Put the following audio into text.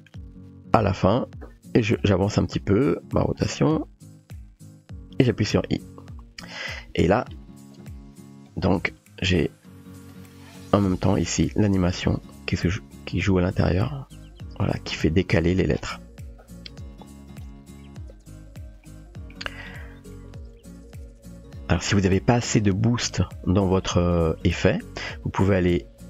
à la fin et j'avance un petit peu ma rotation et j'appuie sur I. Et là, donc j'ai en même temps ici l'animation qui joue à l'intérieur, voilà, qui fait décaler les lettres. Alors si vous n'avez pas assez de boost dans votre effet, vous pouvez aller